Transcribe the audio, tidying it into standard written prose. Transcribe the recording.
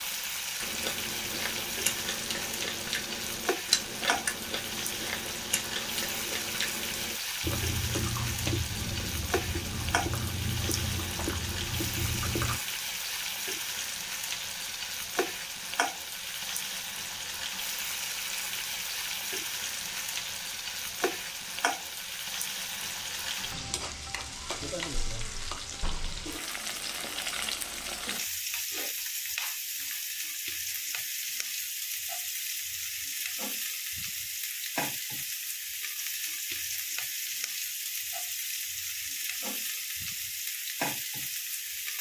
(no speech)